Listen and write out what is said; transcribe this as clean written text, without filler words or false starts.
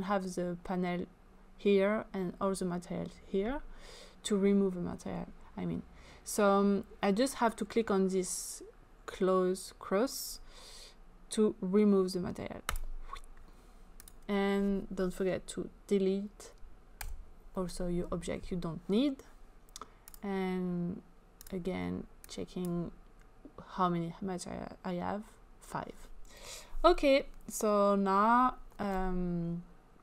have the panel here and all the materials here to remove a material, I mean. So I just have to click on this close cross to remove the material. And don't forget to delete also your object you don't need. And again, checking how many material I have, 5. Okay, so now